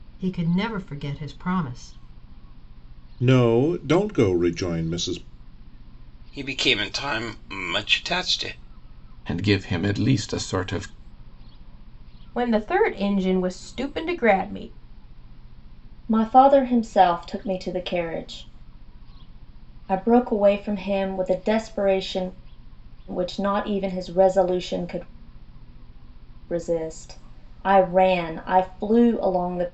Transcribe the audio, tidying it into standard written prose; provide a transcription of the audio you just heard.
He could never forget his promise. "No, don't go," rejoined Mrs. He became in time much attached to it, and give him at least a sort of... When the third Injun was stooping to grab me, my father himself took me to the carriage. I broke away from him with a desperation which not even his resolution could resist. I ran, I flew along the